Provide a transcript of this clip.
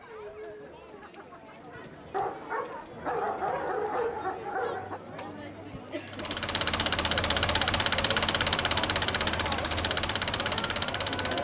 (no speech)